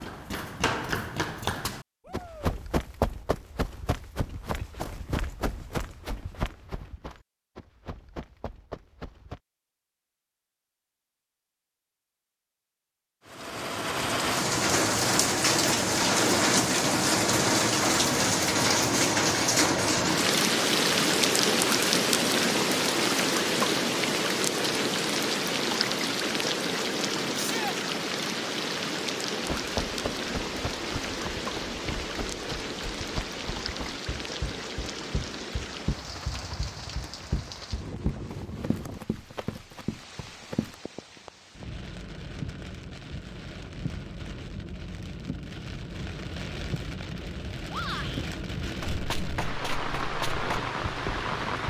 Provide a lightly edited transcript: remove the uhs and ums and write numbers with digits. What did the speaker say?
(no speech)